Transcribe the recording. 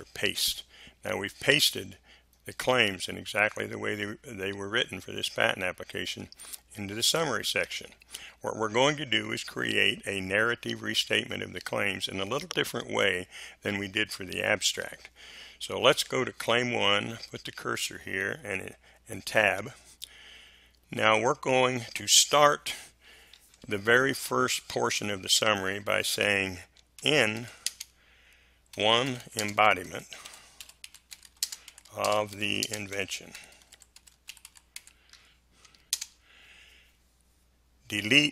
paste. Now we've pasted the claims in exactly the way they were written for this patent application into the summary section. What we're going to do is create a narrative restatement of the claims in a little different way than we did for the abstract. So let's go to Claim 1, put the cursor here and tab. Now we're going to start the very first portion of the summary by saying in one embodiment of the invention, delete